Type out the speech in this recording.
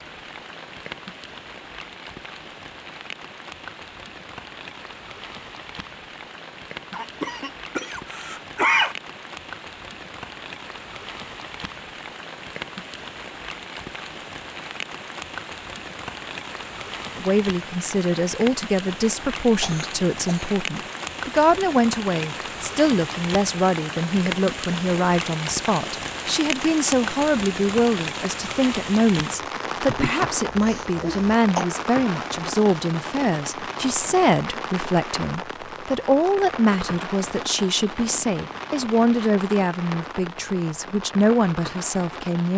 Waverley considered as altogether disproportioned to its importance. The gardener went away, still looking less ruddy than he had looked when he arrived on the spot. She had been so horribly bewildered as to think at moments that perhaps it might be that a man who was very much absorbed in affairs. She said, reflecting, that all that mattered was that she should be safe. She wandered over the avenue of big trees, which no one but herself came near